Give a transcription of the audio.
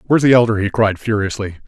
"Where's the Elder?" he cried furiously.